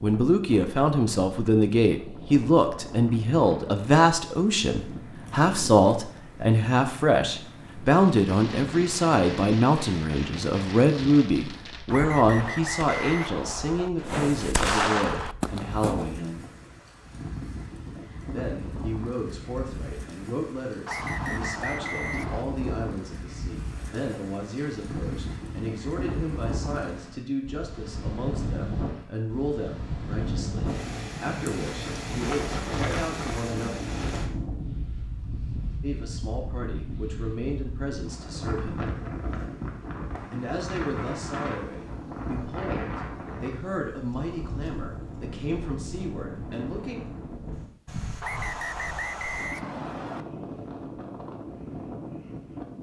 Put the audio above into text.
When Bulukiya found himself within the gate, he looked and beheld a vast ocean, half salt and half fresh, bounded on every side by mountain ranges of red ruby, whereon he saw angels singing the praises of the Lord and hallowing him. Then he rose forthright and wrote letters and dispatched them to all the islands of the sea. Then the wazirs approached and exhorted him by signs to do justice amongst them and rule them righteously. After which he went to cry out to one another. He gave a small party which remained in presence to serve him. And as they were thus sorrowing, behold, they heard a mighty clamor that came from seaward, and looking